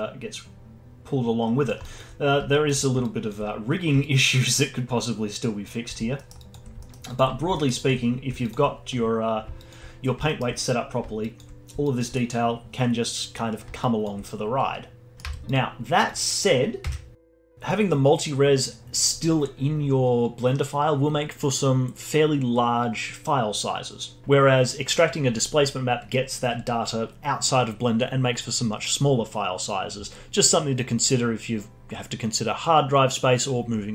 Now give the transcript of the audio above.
gets pulled along with it. There is a little bit of rigging issues that could possibly still be fixed here. But broadly speaking, if you've got your paint weight set up properly, all of this detail can just kind of come along for the ride. Now, that said, having the multi-res still in your Blender file will make for some fairly large file sizes, whereas extracting a displacement map gets that data outside of Blender and makes for some much smaller file sizes. Just something to consider if you have to consider hard drive space or moving